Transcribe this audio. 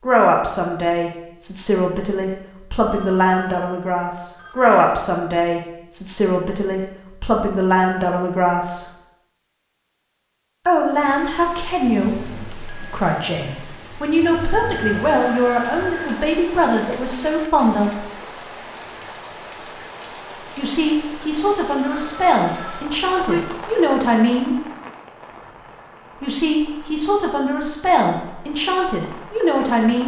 "Grow up some day," said Cyril bitterly, plumping the lamb down on the grass. "Grow up some day," said Cyril bitterly, plumping the lamb down on the grass. "Oh, lamb, how can you?" cried Jane, "when you know perfectly well you're our own little baby brother that we're so fond of. You see, he's sort of under a spell, enchanted, you know what I mean. You see, he's sort of under a spell, enchanted, you know what I mean."